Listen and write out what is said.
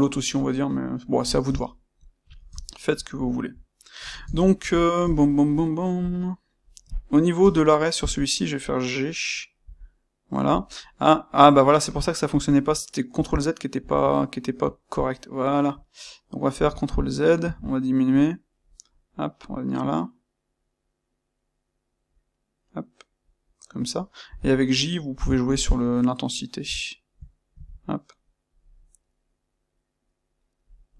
l'autre aussi on va dire, mais bon c'est à vous de voir. Faites ce que vous voulez. Donc, au niveau de l'arrêt sur celui-ci, je vais faire G. Voilà. Ah bah voilà, c'est pour ça que ça fonctionnait pas, c'était CTRL Z qui était pas correct. Voilà. Donc on va faire CTRL Z, on va diminuer. Hop, on va venir là. Hop. Comme ça. Et avec J, vous pouvez jouer sur l'intensité. Hop.